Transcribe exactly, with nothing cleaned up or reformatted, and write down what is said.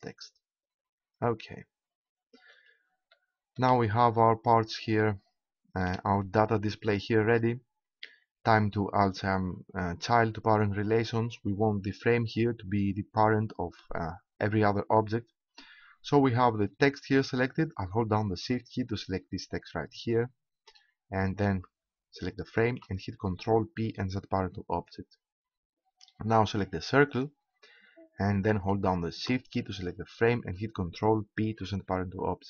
text. Okay. Now we have our parts here, uh, our data display here ready. Time to add some uh, child to parent relations. We want the frame here to be the parent of uh, every other object. So we have the text here selected. I'll hold down the shift key to select this text right here, and then select the frame and hit control P and set parent to object. Now select the circle and then hold down the shift key to select the frame and hit control P to set parent to object.